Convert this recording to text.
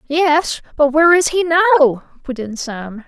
Yes, but where is he now? Put in Sam.